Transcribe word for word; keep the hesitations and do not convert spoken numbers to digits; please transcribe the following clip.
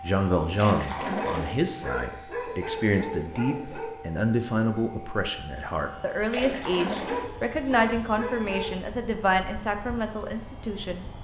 Jean Valjean, on his side, experienced a deep and undefinable oppression at heart. The earliest age, recognizing confirmation as a divine and sacramental institution,